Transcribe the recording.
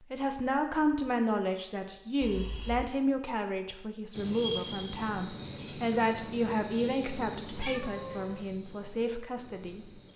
It has now come to my knowledge that you lent him your carriage for his removal from town, and that you have even accepted papers from him for safe custody.